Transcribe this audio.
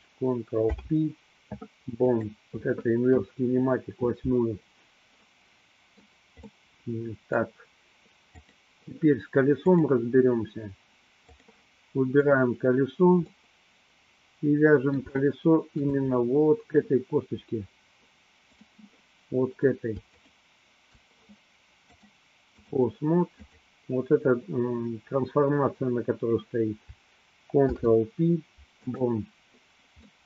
Ctrl-P, Bond, вот это Inverse Kinematic 8. Так, теперь с колесом разберемся. Выбираем колесо и вяжем колесо именно вот к этой косточке. Вот к этой. Осмод. Вот это трансформация, на которой стоит. Ctrl-P, Bond.